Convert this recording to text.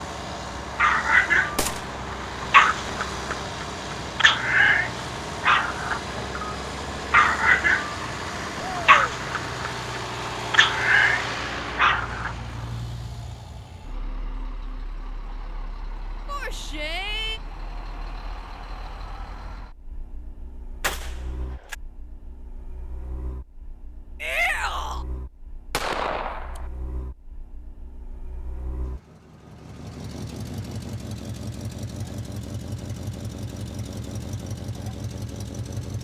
(no speech)